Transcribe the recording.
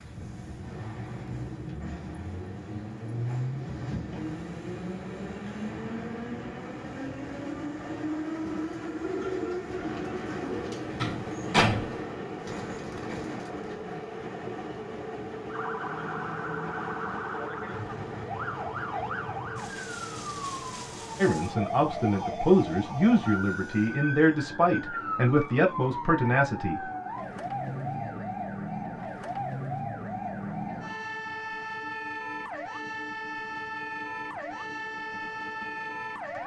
Tyrants and obstinate opposers use your liberty in their despite, and with the utmost pertinacity.